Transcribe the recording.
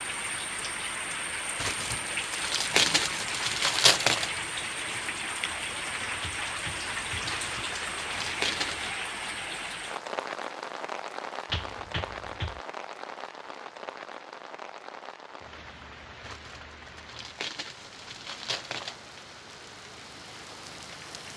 (no speech)